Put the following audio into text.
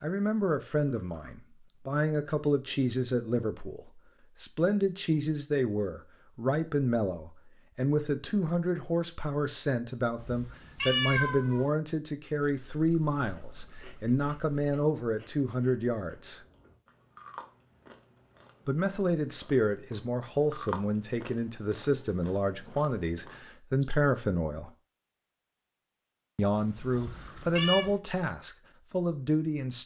I remember a friend of mine buying a couple of cheeses at Liverpool. Splendid cheeses they were, ripe and mellow, and with a 200 horsepower scent about them that might have been warranted to carry 3 miles and knock a man over at 200 yards. But methylated spirit is more wholesome when taken into the system in large quantities than paraffin oil. Yawn through, but a noble task, full of duty and